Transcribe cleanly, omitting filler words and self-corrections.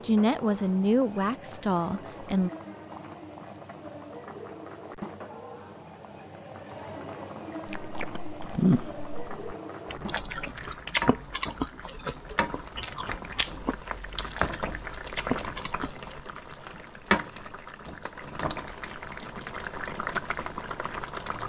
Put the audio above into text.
Jeanette was a new wax doll and